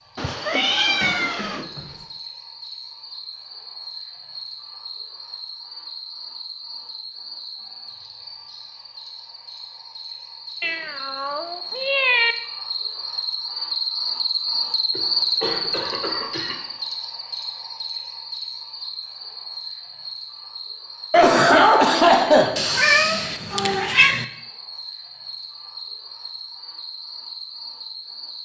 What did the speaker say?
(no speech)